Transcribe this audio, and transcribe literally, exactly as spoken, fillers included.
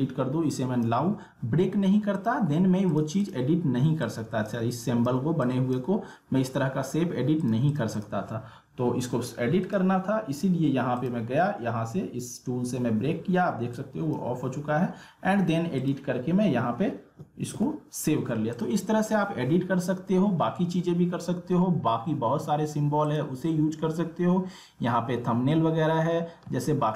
Edit कर दूँ, इसे मैं लाऊं, ब्रेक नहीं करता, देन मैं वो चीज़ एडिट नहीं कर सकता। अच्छा, इस सिंबल को बने हुए को मैं इस तरह का शेप एडिट नहीं कर सकता था, तो इसको एडिट करना था, इसीलिए यहाँ पे मैं गया, यहाँ से इस टूल से मैं ब्रेक किया, आप देख सकते हो वो ऑफ हो चुका है, एंड देन एडिट करके मैं यहाँ पे इसको सेव कर लिया। तो इस तरह से आप एडिट कर सकते हो, बाकी चीज़ें भी कर सकते हो, बाकी बहुत सारे सिंबल है उसे यूज कर सकते हो। यहाँ पे थंबनेल वगैरह है, जैसे बाकी